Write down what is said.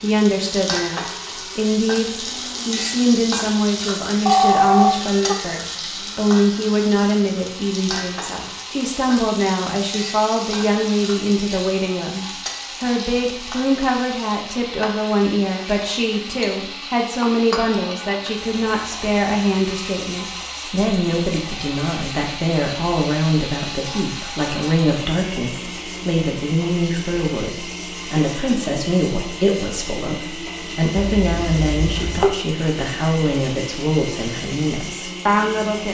He understood now. Indeed, he seemed in some way to have understood homage from the first, only he would not admit it even to himself. She stumbled now as she followed the young lady into the waiting room. Her big, plume-covered hat tipped over one ear, but she, too, had so many bundles that she could not spare a hand to straighten it. Then nobody could deny that there, all round about the heap, like a ring of darkness, lay the gleaming fir-wood, and the princess knew what it was full of, and every now and then she thought she heard the howling of its wolves and hyenas. Brown little kitten.